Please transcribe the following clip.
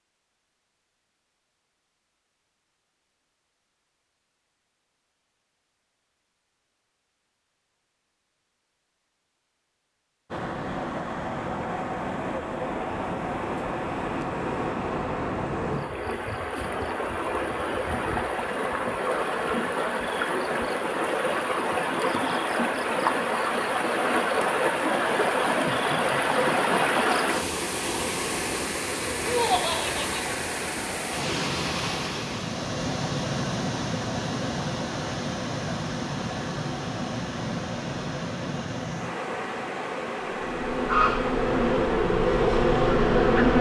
(no speech)